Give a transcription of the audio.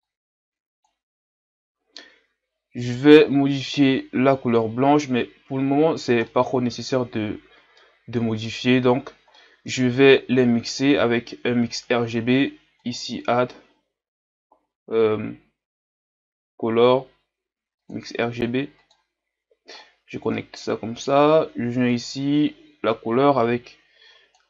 Je vais modifier la couleur blanche, mais pour le moment c'est pas trop nécessaire de modifier, donc je vais les mixer avec un mix RGB. Ici add color mix RGB, je connecte ça comme ça, je viens ici la couleur avec